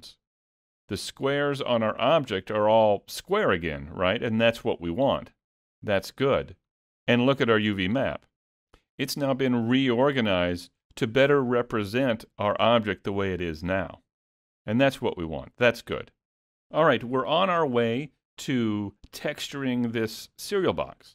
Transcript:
the squares on our object are all square again, right? And that's what we want. That's good. And look at our UV map. It's now been reorganized to better represent our object the way it is now. And that's what we want. That's good. All right, we're on our way to texturing this cereal box.